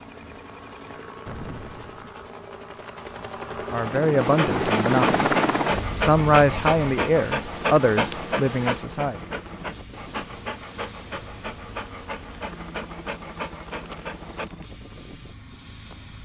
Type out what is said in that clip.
are very abundant and monotonous. Some rise high in the air, others living in society.